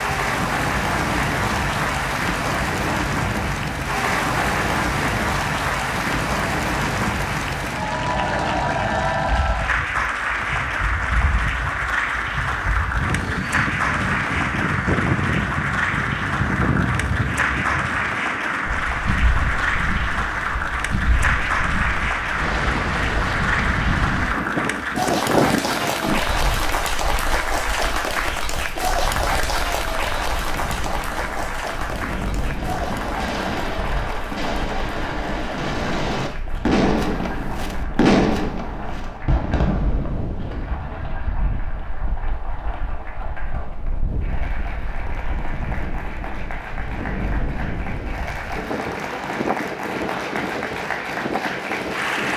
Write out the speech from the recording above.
(no speech)